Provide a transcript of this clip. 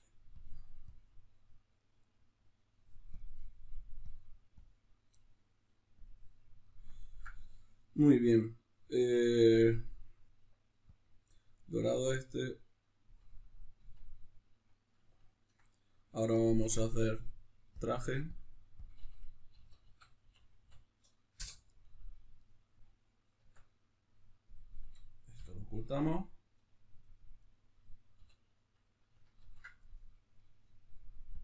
Muy bien. Dorado este. Ahora vamos a hacer traje. Esto lo ocultamos.